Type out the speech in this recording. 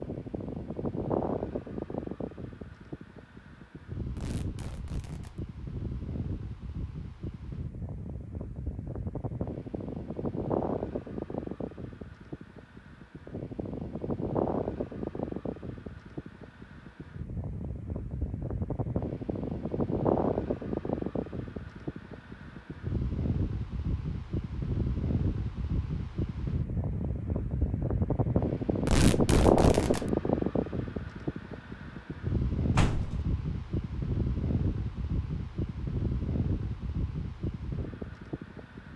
(no speech)